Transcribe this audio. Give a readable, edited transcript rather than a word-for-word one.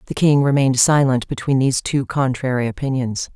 The king remained silent between these two contrary opinions.